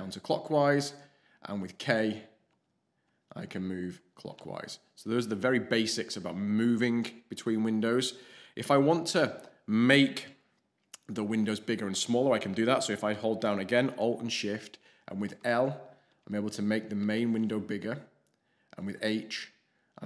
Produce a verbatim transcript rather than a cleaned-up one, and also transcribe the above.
counterclockwise, and with K, I can move clockwise. So those are the very basics about moving between windows. If I want to make the windows bigger and smaller, I can do that. So if I hold down again, Alt and Shift, and with L, I'm able to make the main window bigger, and with H,